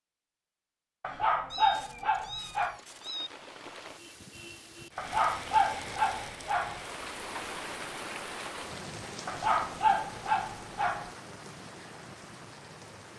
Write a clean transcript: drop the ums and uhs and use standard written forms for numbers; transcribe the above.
(no speech)